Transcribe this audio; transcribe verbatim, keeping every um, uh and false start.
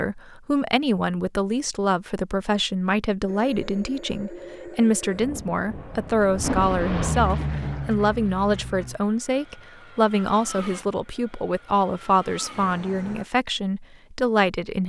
whom anyone with the least love for the profession might have delighted in teaching, and Mister Dinsmore, a thorough scholar himself, and loving knowledge for its own sake, loving also his little pupil with all a father's fond yearning affection, delighted in